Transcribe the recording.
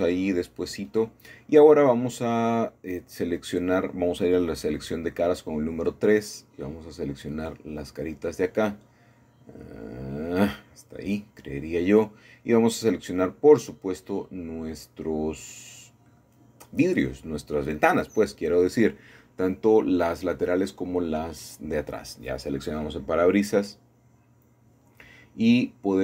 ahí despuesito. Y ahora vamos a seleccionar, vamos a ir a la selección de caras con el número 3 y vamos a seleccionar las caritas de acá. Hasta ahí, creería yo. Y vamos a seleccionar, por supuesto, nuestros vidrios, nuestras ventanas, pues quiero decir, tanto las laterales como las de atrás. Ya seleccionamos el parabrisas y podemos